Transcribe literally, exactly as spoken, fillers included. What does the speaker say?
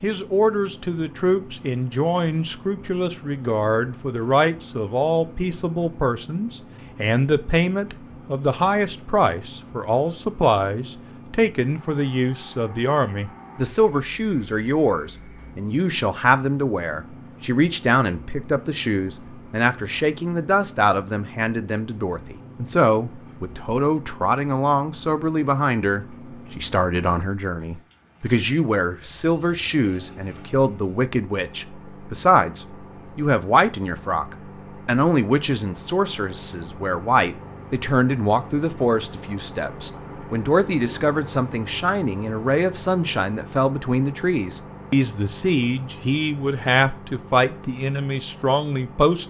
His orders to the troops enjoined scrupulous regard for the rights of all peaceable persons, and the payment of the highest price for all supplies taken for the use of the army. "The silver shoes are yours, and you shall have them to wear." She reached down and picked up the shoes, and after shaking the dust out of them, handed them to Dorothy. And so, with Toto trotting along soberly behind her, she started on her journey. "Because you wear silver shoes and have killed the wicked witch. Besides, you have white in your frock, and only witches and sorceresses wear white." They turned and walked through the forest a few steps, when Dorothy discovered something shining in a ray of sunshine that fell between the trees. Ease the siege, he would have to fight the enemy strongly posted